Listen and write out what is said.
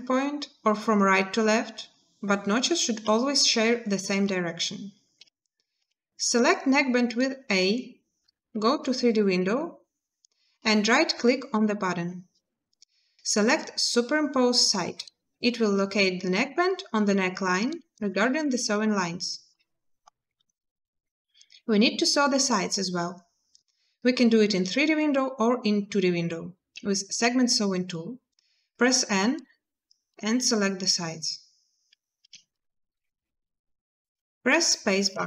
point or from right to left, but notches should always share the same direction. Select neckband with A, go to 3D window, and right-click on the button. Select Superimpose Side. It will locate the neckband on the neckline regarding the sewing lines. We need to sew the sides as well. We can do it in 3D window or in 2D window. With Segment Sewing tool, press N and select the sides. Press Spacebar.